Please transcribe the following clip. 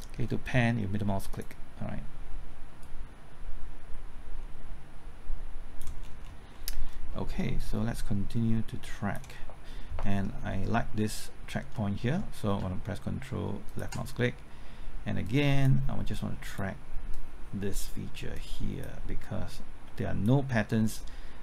Okay, to pan, you middle mouse click. All right. Okay, so let's continue to track, and I like this track point here, so I'm going to press Control left mouse click, and again I just want to track this feature here because there are no patterns